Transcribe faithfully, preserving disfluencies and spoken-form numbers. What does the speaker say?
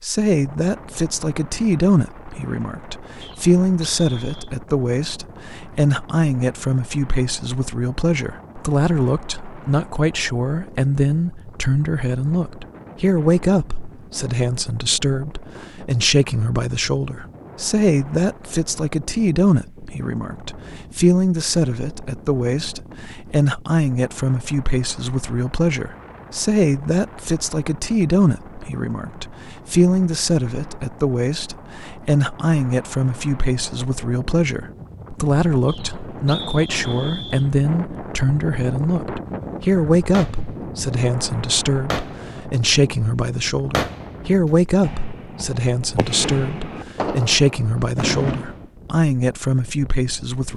"Say, that fits like a T, don't it?" he remarked, feeling the set of it at the waist and eyeing it from a few paces with real pleasure. The latter looked, not quite sure, and then turned her head and looked. "Here, wake up," said Hansen, disturbed, and shaking her by the shoulder. "Say, that fits like a T, don't it?" he remarked, feeling the set of it at the waist and eyeing it from a few paces with real pleasure. "Say, that fits like a T, don't it?" he remarked, feeling the set of it at the waist and eyeing it from a few paces with real pleasure. The latter looked, not quite sure, and then turned her head and looked. "Here, wake up," said Hansen, disturbed, and shaking her by the shoulder. "Here, wake up," said Hansen, disturbed, and shaking her by the shoulder, eyeing it from a few paces with